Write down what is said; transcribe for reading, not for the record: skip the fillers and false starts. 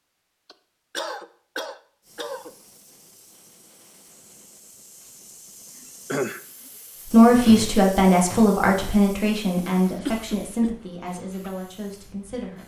Nor refused to have been as full of arch penetration and affectionate sympathy as Isabella chose to consider her.